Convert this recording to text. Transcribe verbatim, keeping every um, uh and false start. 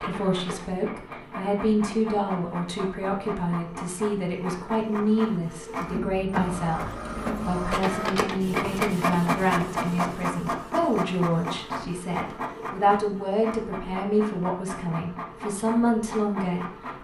Before she spoke, I had been too dull or too preoccupied to see that it was quite needless to degrade myself while personally communicating with Manorant in his prison. "Oh, George," she said, without a word to prepare me for what was coming. For some months longer,